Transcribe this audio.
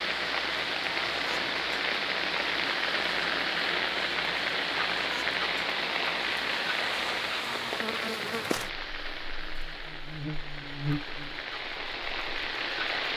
(no speech)